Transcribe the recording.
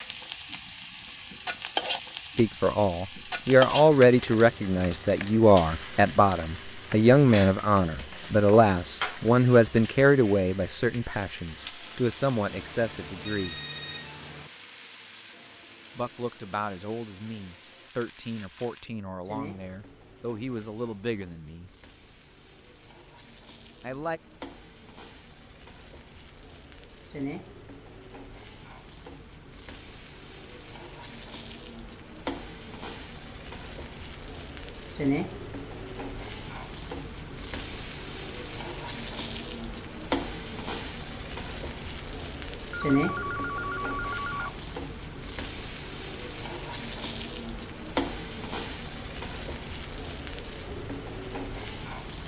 speak for all, we are all ready to recognize that you are, at bottom, a young man of honor, but alas, one who has been carried away by certain passions to a somewhat excessive degree. Buck looked about as old as me, 13 or 14 or along there, though he was a little bigger than me. Sini. Sini.